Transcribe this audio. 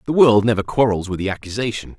The world never quarrels with the accusation.